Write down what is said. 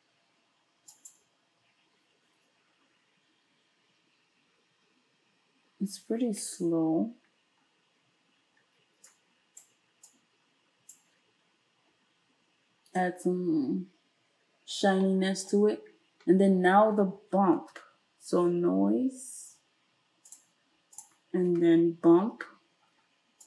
It's pretty slow. Add some shininess to it. And then now the bump. So noise. And then bump.